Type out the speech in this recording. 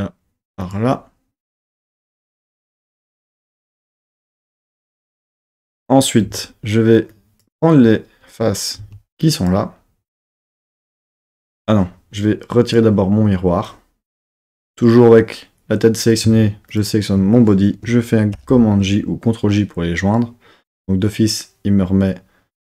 par là. Ensuite, je vais prendre les faces qui sont là. Ah non, je vais retirer d'abord mon miroir. Toujours avec la tête sélectionnée, je sélectionne mon body. Je fais un commande J ou CTRL J pour les joindre. Donc d'office, il me remet